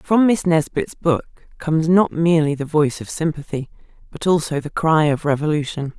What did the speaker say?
From Miss Nesbit's book comes not merely the voice of sympathy, but also the cry of revolution.